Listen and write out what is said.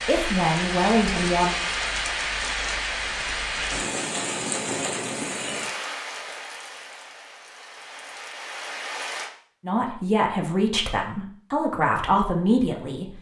If when Wellington won. Not yet have reached them. Telegraphed off immediately.